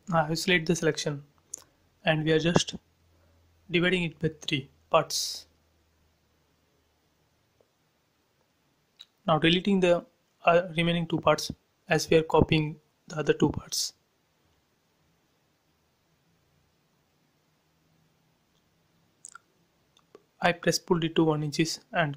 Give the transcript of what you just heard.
isolate the selection, and we are just dividing it by 3 parts. Now deleting the remaining 2 parts as we are copying the other 2 parts. I press pull it to 1 inches and